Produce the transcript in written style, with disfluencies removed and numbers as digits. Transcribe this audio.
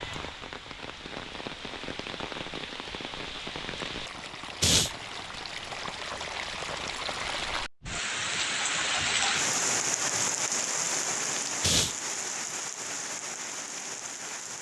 (no speech)